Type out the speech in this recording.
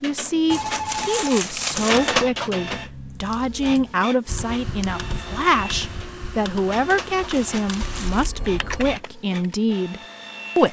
You see, he moved so quickly, dodging out of sight in a flash, that whoever catches him must be quick indeed.